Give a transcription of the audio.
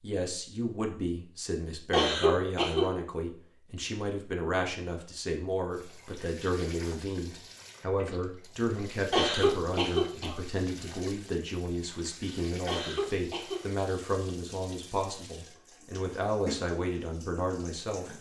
"Yes, you would be," said Miss Berengaria ironically, and she might have been rash enough to say more, but that Durham intervened. However, Durham kept his temper under and pretended to believe that Julius was speaking in all good faith, the matter from him as long as possible. And with Alice I waited on Bernard myself,